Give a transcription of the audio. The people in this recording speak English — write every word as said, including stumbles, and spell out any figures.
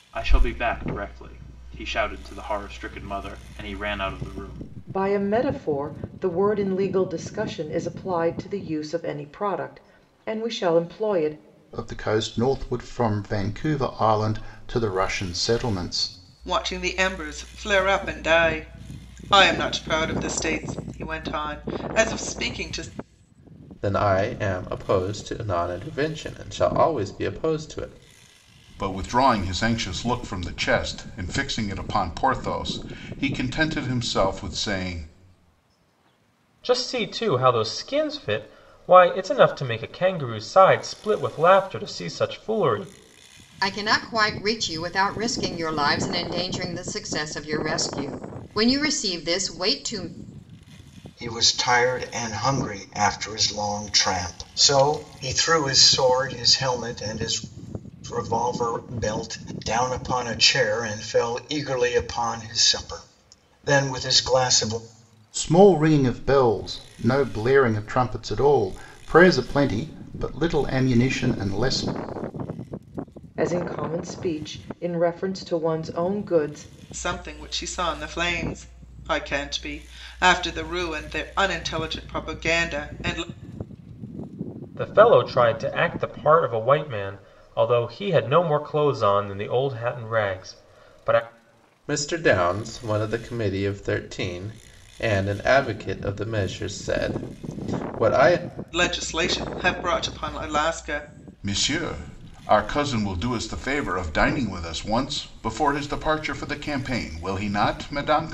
"I shall be back directly," he shouted to the horror-stricken mother, and he ran out of the room. By a metaphor, the word in legal discussion is applied to the use of any product, and we shall employ it of the coast northward from Vancouver Island to the Russian settlements. Watching the embers flare up and die. "I am not proud of the States," he went on, as if speaking to... "Then I am opposed to non-intervention, and shall always be opposed to it." But withdrawing his anxious look from the chest, and fixing it upon Porthos, he contented himself with saying, "Just see, too, how those skins fit. Why, it's enough to make a kangaroo's side split with laughter to see such foolery." "I cannot quite reach you without risking your lives and endangering the success of your rescue. When you receive this, wait to..." He was tired and hungry after his long tramp, so he threw his sword, his helmet, and his revolver belt down upon a chair and fell eagerly upon his supper. Then, with his glass of... Small ringing of bells, no blaring of trumpets at all, prayers aplenty, but little ammunition and less... As in common speech, in reference to one's own goods... Something which he saw in the flames. I can't be, after the ruin, their unintelligent propaganda, and... The fellow tried to act the part of a white man, although he had no more clothes on than the old hat and rags. But I... Mister Downes, one of the committee of thirteen, and an advocate of the measures, said, "What I... legislation have brought upon Alaska..." "Monsieur, our cousin will do us the favor of dining with us once before his departure for the campaign, will he not, Madame?"